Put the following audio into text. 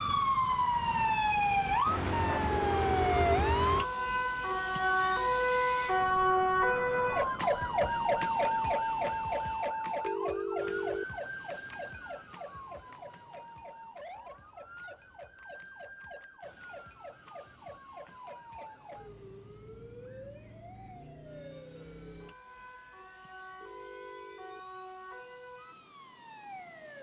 (no speech)